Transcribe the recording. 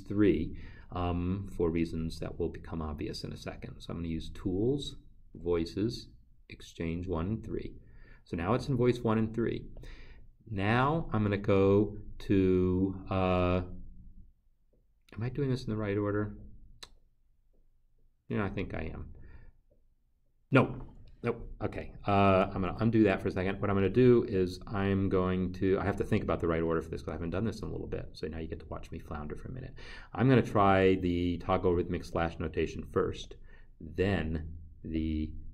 3 for reasons that will become obvious in a second. So I'm going to use Tools, Voices, Exchange 1 and 3. So now it's in voice 1 and 3. Now I'm going to go to, am I doing this in the right order? Yeah, I think I am. Nope. Okay. I'm going to undo that for a second. What I'm going to do is I have to think about the right order for this because I haven't done this in a little bit. So now you get to watch me flounder for a minute. I'm going to try the toggle rhythmic slash notation first, then the